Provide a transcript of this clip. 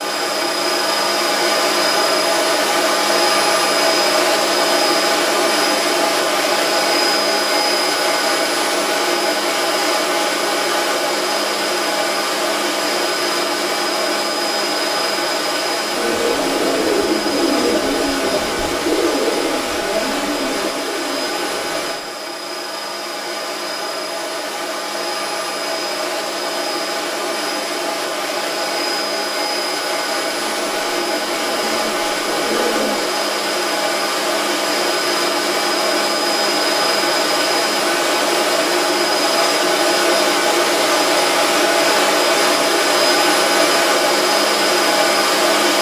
(no speech)